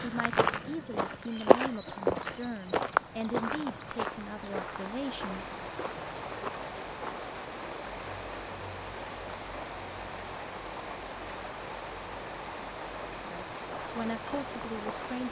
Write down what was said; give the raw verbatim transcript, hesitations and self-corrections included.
He might have easily seen the name upon the stern, and indeed taken other observations. When I forcibly restrained